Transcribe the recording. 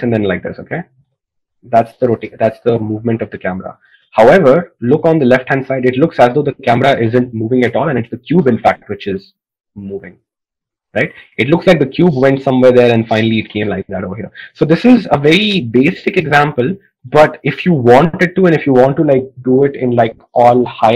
and then like this, okay? That's the movement of the camera. However, look on the left-hand side, it looks as though the camera isn't moving at all, and it's the cube, in fact, which is moving, right? It looks like the cube went somewhere there and finally it came like that over here. So this is a very basic example, but if you wanted to, and if you want to like do it in like all high